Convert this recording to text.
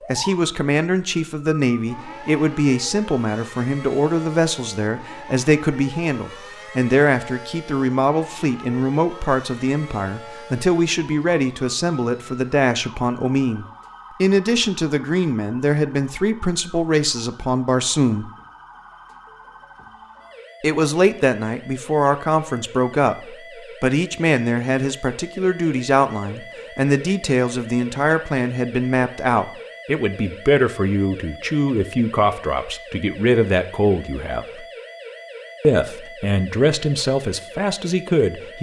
As he was Commander-in-Chief of the Navy, it would be a simple matter for him to order the vessels there as they could be handled, and thereafter keep the remodeled fleet in remote parts of the Empire until we should be ready to assemble it for the dash upon Omine. In addition to the Green Men, there had been 3 principal races upon Barsoom. It was late that night before our conference broke up, but each man there had his particular duties outlined, and the details of the entire plan had been mapped out. It would be better for you to chew a few cough drops to get rid of that cold you have. And dressed himself as fast as he could.